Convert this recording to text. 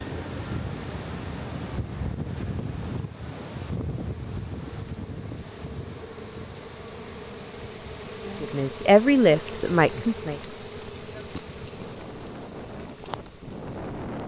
Witness every lift that might complain.